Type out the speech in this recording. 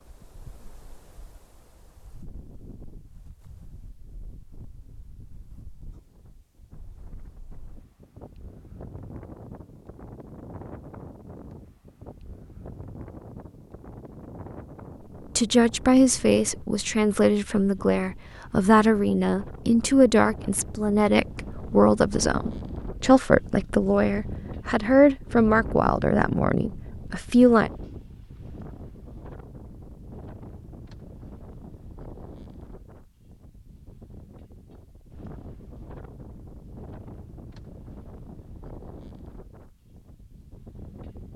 To judge by his face was translated from the glare of that arena into a dark and splenetic world of his own. Chelford, like the lawyer, had heard from Mark Wilder that morning a few lines.